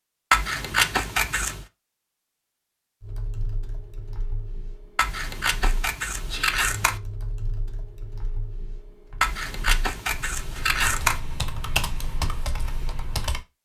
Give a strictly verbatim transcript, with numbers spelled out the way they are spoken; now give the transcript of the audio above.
(no speech)